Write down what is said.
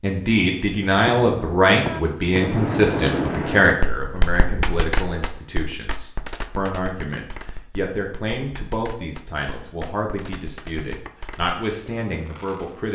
Indeed, the denial of the right would be inconsistent with the character of American political institutions. For an argument, yet their claim to both these titles will hardly be disputed, notwithstanding the verbal criticism